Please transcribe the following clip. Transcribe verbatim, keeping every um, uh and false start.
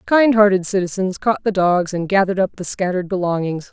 Kind-hearted citizens caught the dogs and gathered up the scattered belongings.